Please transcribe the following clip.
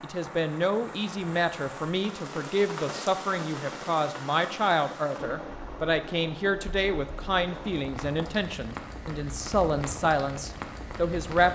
It has been no easy matter for me to forgive the suffering you have caused my child, Arthur, but I came here today with kind feelings and intentions." And in sullen silence, though his rapid